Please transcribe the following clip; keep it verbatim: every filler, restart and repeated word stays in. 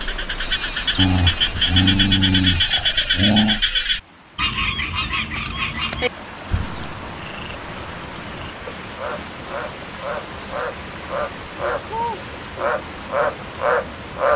(no speech)